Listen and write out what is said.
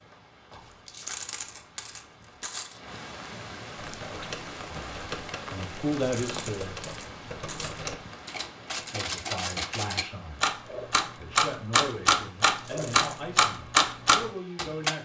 Pull out his sword. Make the fire flash on. It's shut Norway. And now ice. Where will you go next?